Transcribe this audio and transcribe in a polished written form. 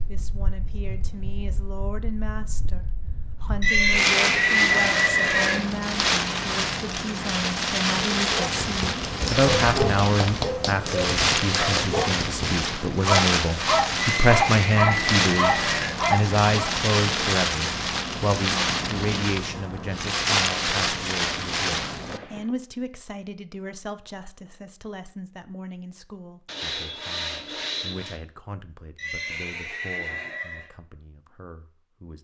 This one appeared to me as Lord and Master, hunting the working wealth of one mountain towards the Pizans from the sea. About half an hour afterwards, he attempted again to speak, but was unable. He pressed my hand feebly, and his eyes closed forever, while the irradiation of a gentle smile passed away from his lips. Anne was too excited to do herself justice as to lessons that morning in school, in which I had contemplated but the day before in the company of her who was